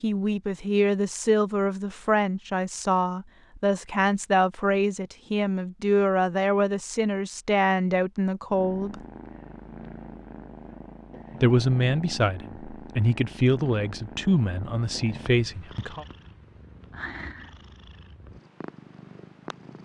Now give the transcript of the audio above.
He weepeth here the silver of the French I saw. Thus canst thou praise it, him of Dura, there where the sinners stand out in the cold. There was a man beside him, and he could feel the legs of 2 men on the seat facing him.